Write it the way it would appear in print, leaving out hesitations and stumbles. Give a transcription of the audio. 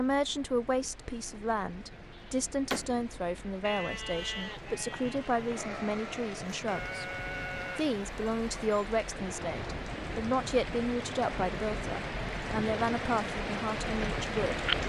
emerged into a waste piece of land, distant a stone's throw from the railway station, but secluded by reason of many trees and shrubs. These, belonging to the old Rexton estate, had not yet been rooted up by the builder, and they ran a path through the heart of a miniature wood,